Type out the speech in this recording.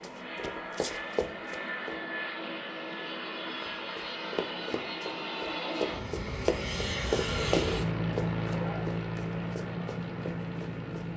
(no speech)